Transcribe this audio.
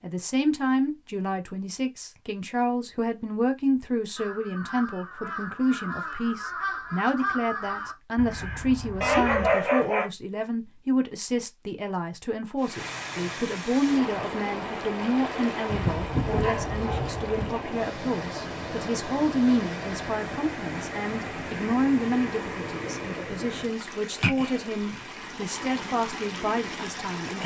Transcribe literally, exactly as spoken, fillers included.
At the same time, July twenty-sixth, King Charles, who had been working through Sir William Temple for the conclusion of peace, now declared that, unless a treaty was signed before August eleventh, he would assist the allies to enforce it. He put a born leader of men who were more ineligible or less anxious to win popular applause. But his whole demeanour inspired confidence and, ignoring the many difficulties and oppositions which thwarted him, he steadfastly bided his time